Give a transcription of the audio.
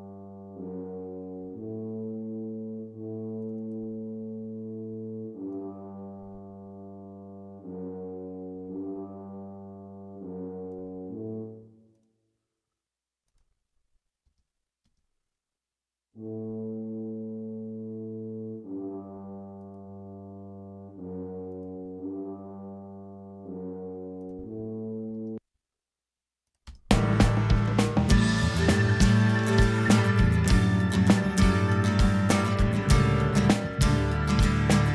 (no speech)